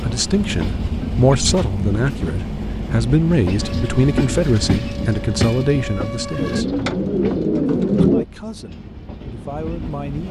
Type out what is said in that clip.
A distinction, more subtle than accurate, has been raised between a confederacy and a consolidation of the states. My cousin, if I were my niece.